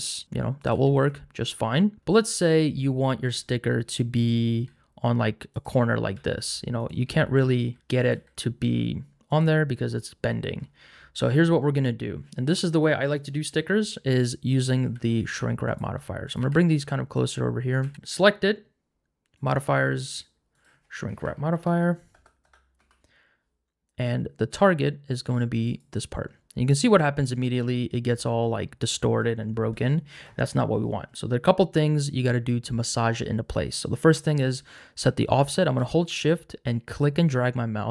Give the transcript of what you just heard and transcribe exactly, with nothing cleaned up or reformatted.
you know, that will work just fine. But let's say you want your sticker to be on like a corner like this. You know, you can't really get it to be on there because it's bending. So here's what we're gonna do. And this is the way I like to do stickers, is using the shrink wrap modifier. So I'm gonna bring these kind of closer over here. Select it, modifiers, shrink wrap modifier. And the target is going to be this part. And you can see what happens immediately. It gets all like distorted and broken. That's not what we want. So there are a couple things you got to do to massage it into place. So the first thing is set the offset. I'm going to hold shift and click and drag my mouse